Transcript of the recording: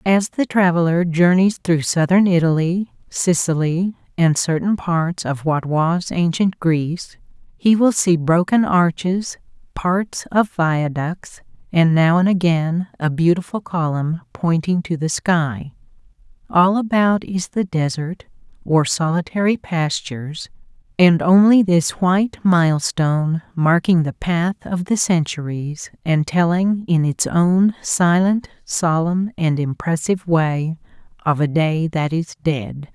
As the traveler journeys through southern Italy, Sicily, and certain parts of what was ancient Greece, he will see broken arches, parts of viaducts, and now and again a beautiful column pointing to the sky. All about is the desert, or solitary pastures, and only this white milestone marking the path of the centuries and telling in its own silent, solemn, and impressive way of a day that is dead.